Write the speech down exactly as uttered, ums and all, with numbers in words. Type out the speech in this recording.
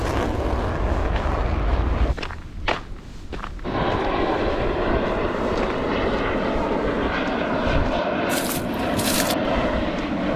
(no speech)